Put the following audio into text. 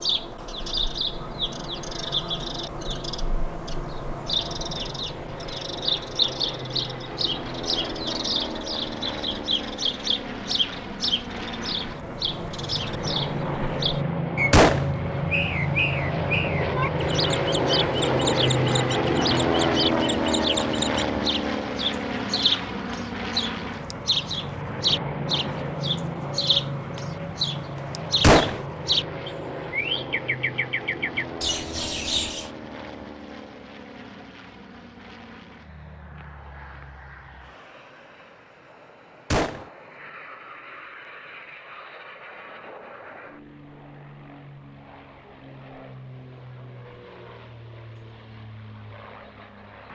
(no speech)